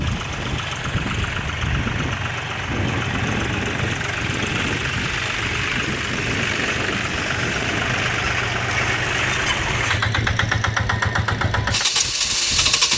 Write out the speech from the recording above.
(no speech)